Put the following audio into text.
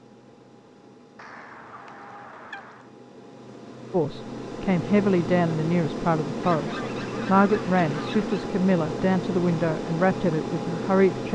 The horse came heavily down in the nearest part of the forest. Margaret ran, swift as Camilla, down to the window and rapped at it with a hurried